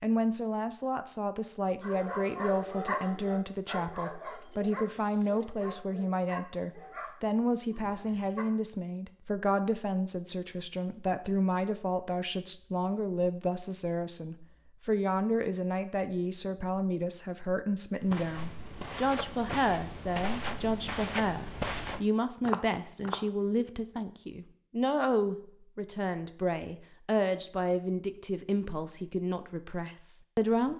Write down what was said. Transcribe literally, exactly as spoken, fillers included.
And when Sir Launcelot saw this light, he had great will for to enter into the chapel, but he could find no place where he might enter. Then was he passing heavy and dismayed. For God defend, said Sir Tristram, that through my default thou shouldst longer live thus a Saracen. For yonder is a knight that ye, Sir Palomides, have hurt and smitten down. Judge for her, sir, judge for her. You must know best, and she will live to thank you. No, returned Bray, urged by a vindictive impulse he could not repress. Said Ralph,